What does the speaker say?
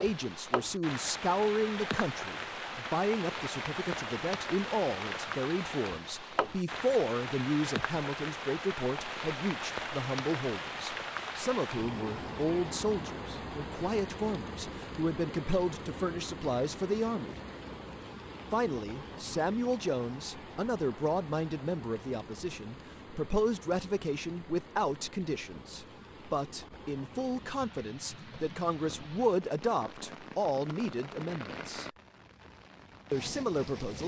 Agents were soon scouring the country, buying up the certificates of the debt in all its varied forms, before the news of Hamilton's great report had reached the humble holders, some of whom were old soldiers or quiet farmers who had been compelled to furnish supplies for the army. Finally, Samuel Jones, another broad-minded member of the opposition, proposed ratification without conditions, but in full confidence that Congress would adopt all needed amendments. Similar proposals